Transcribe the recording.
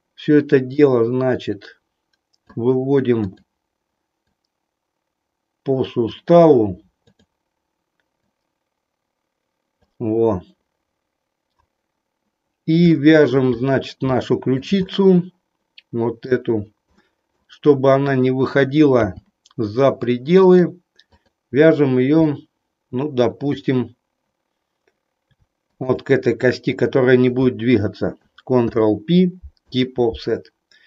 Все это дело, значит, выводим по суставу. Вот. И вяжем, значит, нашу ключицу, вот эту, чтобы она не выходила за пределы. Вяжем ее, ну, допустим, вот к этой кости, которая не будет двигаться. Ctrl-P, Keep Offset.